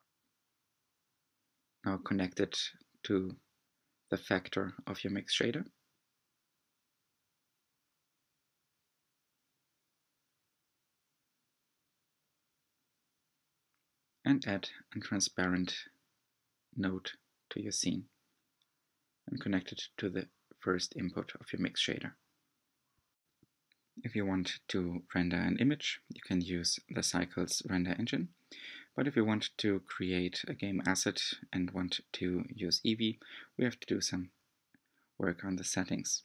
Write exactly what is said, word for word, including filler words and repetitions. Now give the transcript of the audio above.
Now connect it to the factor of your mix shader. And add a transparent node to your scene and connect it to the first input of your mix shader. If you want to render an image, you can use the Cycles render engine. But if you want to create a game asset and want to use Eevee, we have to do some work on the settings.